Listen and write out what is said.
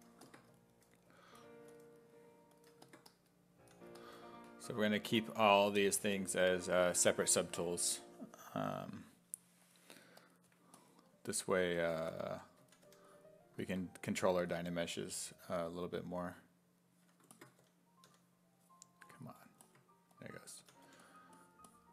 So we're going to keep all these things as separate subtools. This way we can control our Dynameshes a little bit more. Come on, there it goes.